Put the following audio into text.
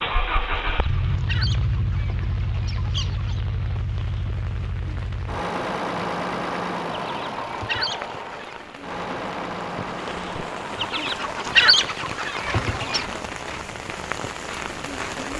(no speech)